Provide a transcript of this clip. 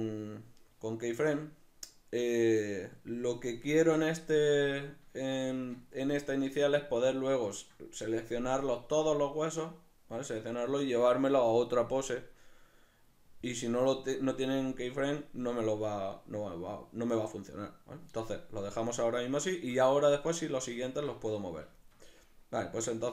con keyframe. Lo que quiero en esta inicial es poder luego seleccionarlos todos los huesos, ¿vale? Seleccionarlo y llevármelo a otra pose. Y si no tienen keyframe, no me va a funcionar, ¿vale? Entonces lo dejamos ahora mismo así y ahora después sí los siguientes los puedo mover. Vale, pues entonces